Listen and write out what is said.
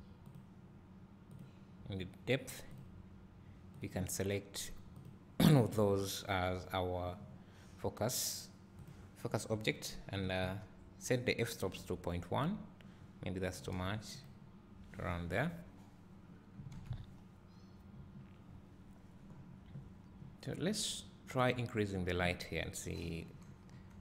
in the depth, we can select one of those as our focus object, and set the f-stops to 0.1. Maybe that's too much, around there. So let's try increasing the light here and see